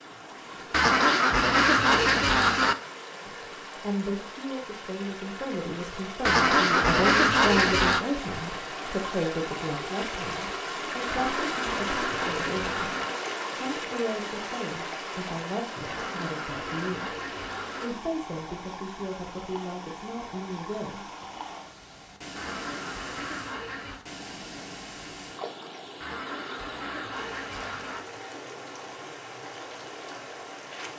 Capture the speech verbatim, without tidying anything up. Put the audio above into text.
And the tool to play with infirmity was confirmed when the other, now living Iceman, proclaimed it the dwarf's lifetime, and questioned its statistical ability. Hence arose the saying, "If I loved you, let it be for you." We say so because we feel that what we love is not only will.